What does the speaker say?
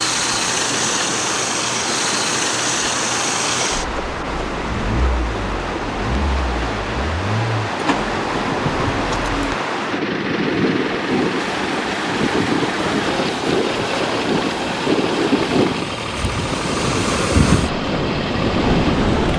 (no speech)